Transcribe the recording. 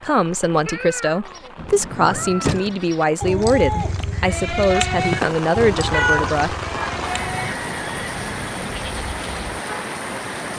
"Come," said Monte Cristo. "This cross seems to me to be wisely awarded. I suppose, have you found another additional vertebra?"